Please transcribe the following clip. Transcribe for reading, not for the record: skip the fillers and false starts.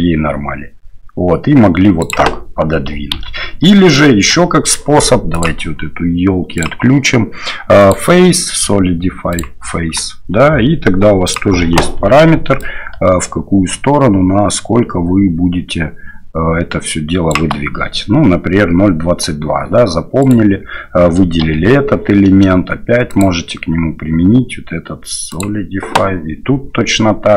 и нормали. Вот, и могли вот так пододвинуть. Или же еще как способ, давайте вот эту елки отключим, Face, Solidify Face, да, и тогда у вас тоже есть параметр, в какую сторону, насколько вы будете это все дело выдвигать. Ну, например, 0.22, да, запомнили, выделили этот элемент, опять можете к нему применить вот этот Solidify, и тут точно так.